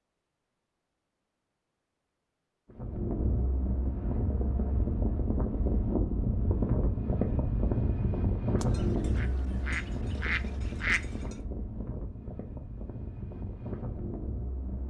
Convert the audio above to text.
(no speech)